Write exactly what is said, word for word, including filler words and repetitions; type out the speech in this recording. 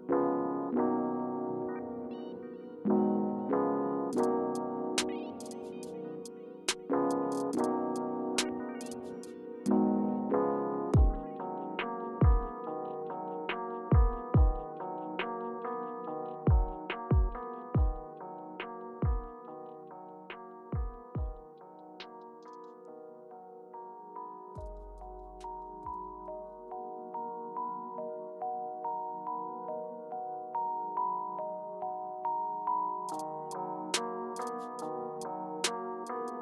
(no speech)